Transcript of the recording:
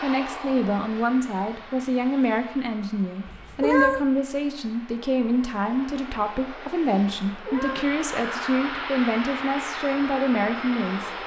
Her next neighbor on one side was a young American engineer, and in their conversation they came in time to the topic of invention, and the curious attitude for inventiveness shown by the American race.